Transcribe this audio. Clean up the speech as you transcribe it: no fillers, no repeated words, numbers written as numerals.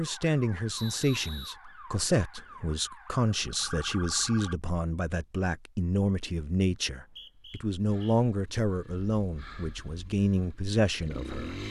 Understanding her sensations, Cosette was conscious that she was seized upon by that black enormity of nature. It was no longer terror alone which was gaining possession of her.